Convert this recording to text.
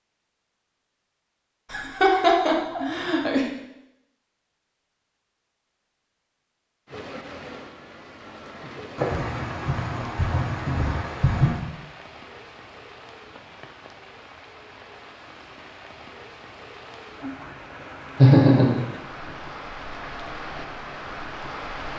(no speech)